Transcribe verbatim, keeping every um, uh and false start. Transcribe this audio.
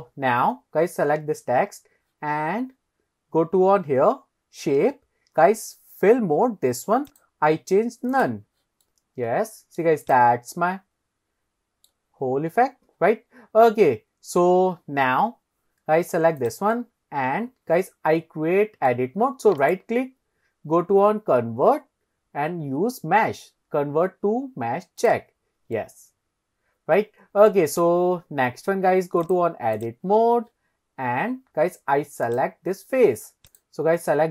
now guys, select this text and go to on here, shape. Guys, fill mode, this one I changed none. Yes, see guys, that's my whole effect, right? Okay, so now guys, select this one and guys, I create edit mode. So right click, go to on convert and use mesh, convert to mesh, check. Yes, right? Okay, so next one guys, go to on edit mode and guys, I select this face. So guys, select